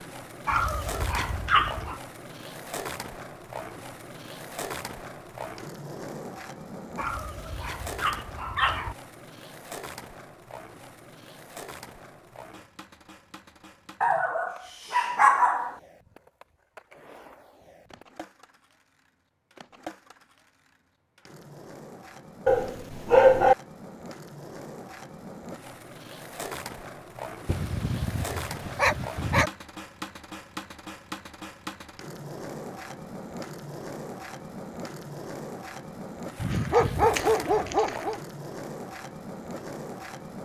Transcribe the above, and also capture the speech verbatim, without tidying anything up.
(no speech)